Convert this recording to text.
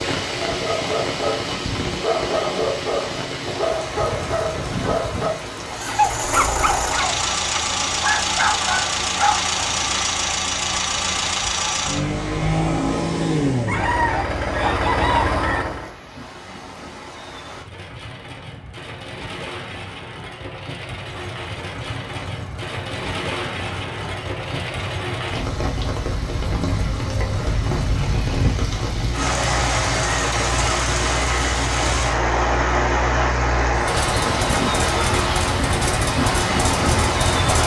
(no speech)